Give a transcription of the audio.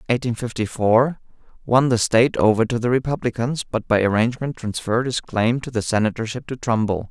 1854, won the state over to the Republicans, but by arrangement transferred his claim to the senatorship to Trumbull.